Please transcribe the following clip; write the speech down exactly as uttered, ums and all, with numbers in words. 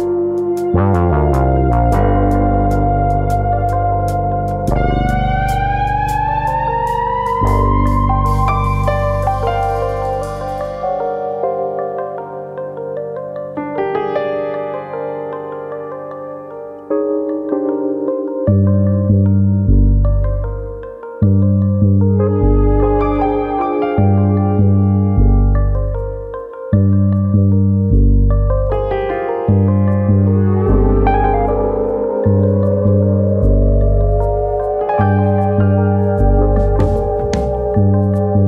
(no speech)